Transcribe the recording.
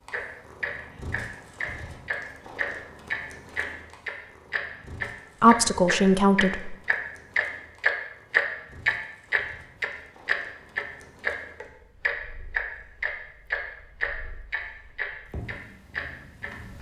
Obstacle she encountered.